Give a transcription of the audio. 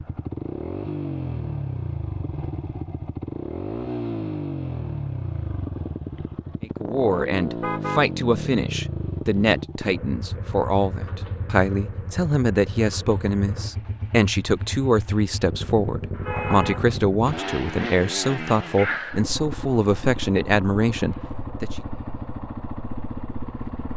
Make war and fight to a finish. The net tightens for all that. Kylie, tell him that he has spoken amiss. And she took 2 or 3 steps forward. Monte Cristo watched her with an air so thoughtful and so full of affectionate admiration that she